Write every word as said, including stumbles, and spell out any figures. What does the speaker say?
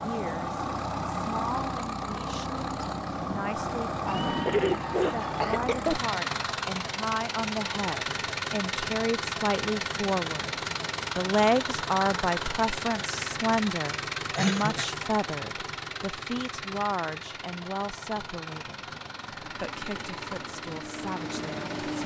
years, small and lean-shaped, nicely formed, set wide apart and high on the head, and carried slightly forward. The legs are by preference slender and much feathered, the feet large and well separated, but kicked a footstool savagely against.